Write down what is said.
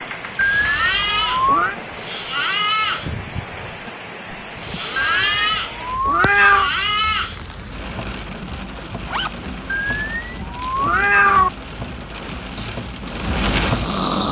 (no speech)